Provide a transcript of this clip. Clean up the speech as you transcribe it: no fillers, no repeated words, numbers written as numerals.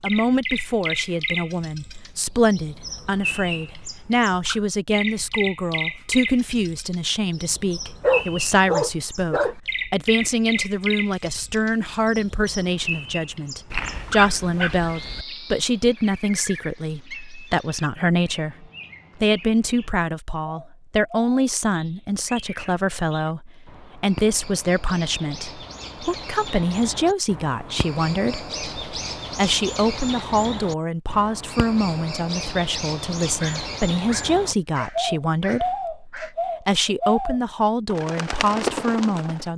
A moment before she had been a woman, splendid, unafraid. Now she was again the schoolgirl, too confused and ashamed to speak. It was Cyrus who spoke, advancing into the room like a stern, hard impersonation of judgment. Jocelyn rebelled, but she did nothing secretly. That was not her nature. They had been too proud of Paul, their only son and such a clever fellow, and this was their punishment. What company has Josie got, she wondered, as she opened the hall door and paused for a moment on the threshold to listen. What company has Josie got, she wondered, as she opened the hall door and paused for a moment on